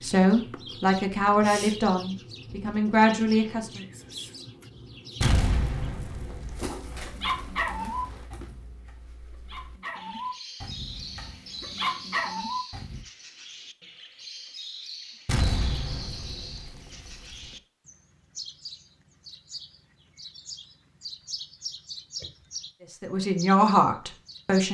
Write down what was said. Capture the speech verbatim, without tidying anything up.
So, like a coward, I lived on, becoming gradually accustomed. That was in your heart. Ocean.